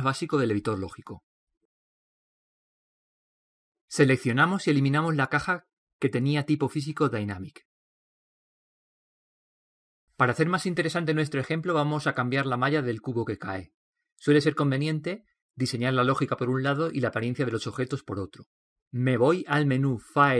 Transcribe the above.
básico del editor lógico. Seleccionamos y eliminamos la caja que tenía tipo físico Dynamic. Para hacer más interesante nuestro ejemplo, vamos a cambiar la malla del cubo que cae. Suele ser conveniente diseñar la lógica por un lado y la apariencia de los objetos por otro. Me voy al menú File